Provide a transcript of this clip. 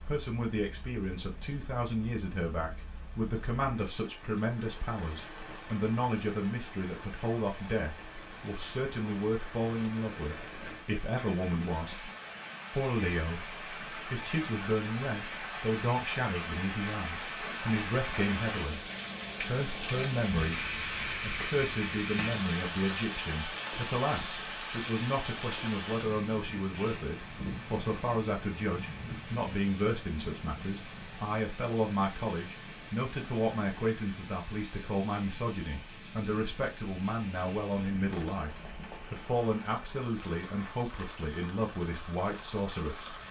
person with the experience of 2,000 years at her back, with the command of such tremendous powers, and the knowledge of a mystery that could hold off death, was certainly worth falling in love with, if ever woman was. Poor Leo. His cheek was burning red, there were dark shadows beneath his eyes, and his breath came heavily. Curse her memory. Accursed be the memory of the Egyptian. But alas, it was not a question of whether or no she was worth it, for so far as I could judge, not being versed in such matters, I, a fellow of my college, noted for what my acquaintances are pleased to call my misogyny, and a respectable man now well on in middle life, had fallen absolutely and hopelessly in love with this white sorceress.